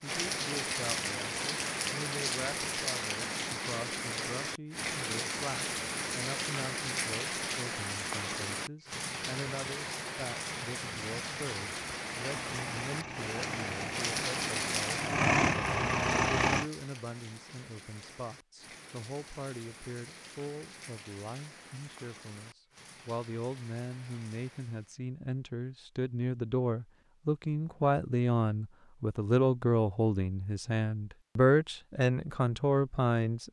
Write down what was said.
Completely itself and we made rapid progress across the brushy dirt flats and up the mountain slopes, sloping in some places, and in others, fat, big dwarf firs, resting in many clear areas with grew in abundance in open spots. The whole party appeared full of life and cheerfulness, while the old man whom Nathan had seen enter stood near the door, looking quietly on, with a little girl holding his hand. Birch and contour pines